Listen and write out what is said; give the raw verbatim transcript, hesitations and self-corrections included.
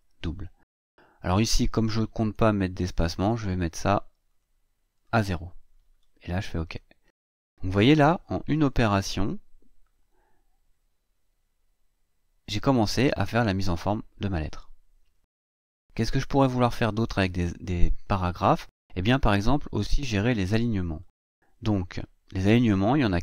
double. Alors ici, comme je ne compte pas mettre d'espacement, je vais mettre ça à zéro. Et là, je fais OK. Donc, vous voyez là, en une opération, j'ai commencé à faire la mise en forme de ma lettre. Qu'est-ce que je pourrais vouloir faire d'autre avec des, des paragraphes? Eh bien, par exemple, aussi gérer les alignements. Donc, les alignements, il y en a